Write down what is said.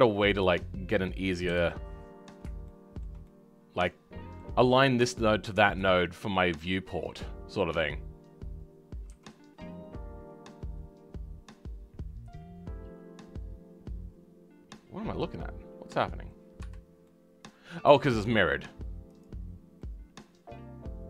a way to like get an easier, like, align this node to that node for my viewport sort of thing. What am I looking at? What's happening? Oh, because it's mirrored.